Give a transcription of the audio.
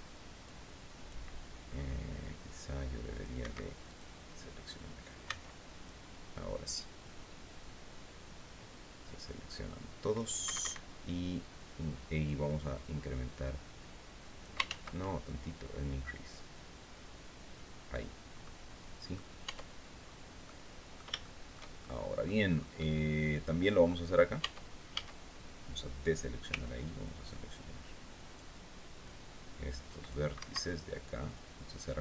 quizá yo debería de seleccionar acá. Ahora sí. Se seleccionan todos y vamos a incrementar, no tantito, el increase. Ahí. ¿Sí? Ahora bien, también lo vamos a hacer acá. Vamos a deseleccionar ahí, vamos a seleccionar estos vértices de acá. Vamos a hacer